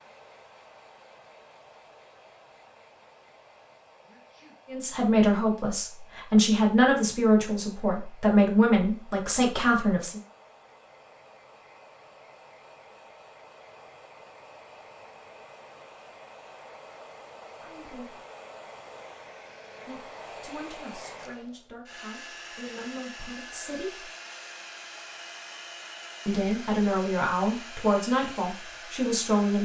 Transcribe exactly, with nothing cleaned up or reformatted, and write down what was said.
Experience had made her hopeless, and she had none of the spiritual support that made women like Saint Catherine of Siena. To enter a strange, dark house in an unknown part of the city? One day, at an earlier hour, towards nightfall, she was strolling in